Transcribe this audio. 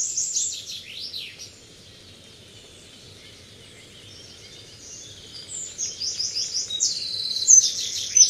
(no speech)